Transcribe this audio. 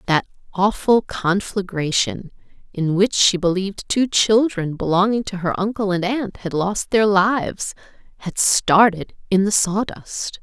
that awful conflagration in which she believed 2 children belonging to her uncle and aunt had lost their lives had started in the sawdust.